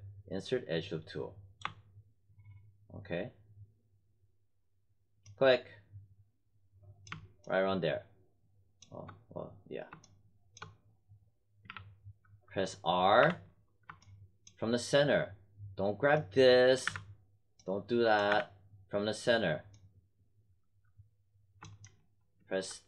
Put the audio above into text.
insert edge loop tool. Okay, click right around there. Oh, well, yeah. Press R from the center. Don't grab this. Don't do that. From the center. Press